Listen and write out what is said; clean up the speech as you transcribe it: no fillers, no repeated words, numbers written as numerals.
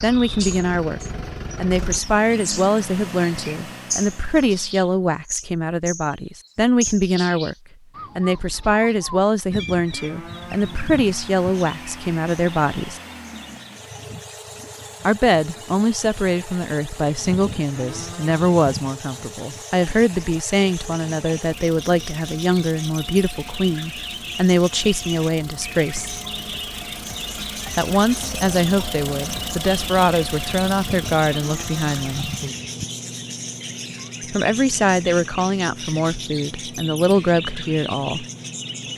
Then we can begin our work." And they perspired as well as they had learned to, and the prettiest yellow wax came out of their bodies. "Then we can begin our work." And they perspired as well as they had learned to, and the prettiest yellow wax came out of their bodies. Our bed, only separated from the earth by a single canvas, never was more comfortable. I have heard the bees saying to one another that they would like to have a younger and more beautiful queen, and they will chase me away in disgrace. At once, as I hoped they would, the desperadoes were thrown off their guard and looked behind them. From every side they were calling out for more food, and the little grub could hear it all.